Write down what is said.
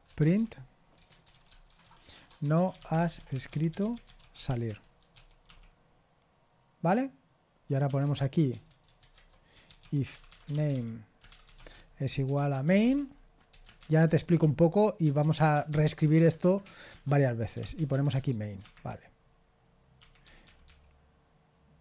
print no has escrito salir. ¿Vale? Y ahora ponemos aquí if name es igual a main. Ya te explico un poco y vamos a reescribir esto varias veces. Y ponemos aquí main. Vale.